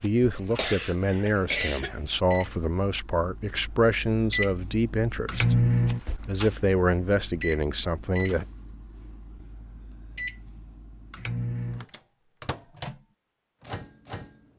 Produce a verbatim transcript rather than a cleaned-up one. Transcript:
The youth looked at the men nearest him and saw, for the most part, expressions of deep interest, as if they were investigating something that